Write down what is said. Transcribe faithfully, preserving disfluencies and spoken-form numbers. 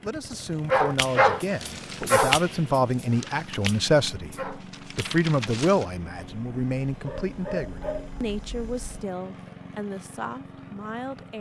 Let us assume foreknowledge again, but without its involving any actual necessity. The freedom of the will, I imagine, will remain in complete integrity. Nature was still, and the soft, mild air